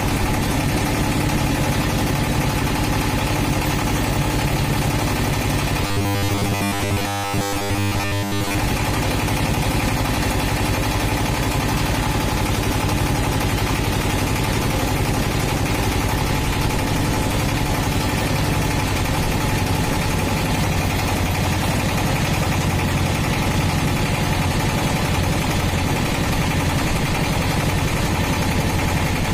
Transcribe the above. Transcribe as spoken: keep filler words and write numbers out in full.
(no speech)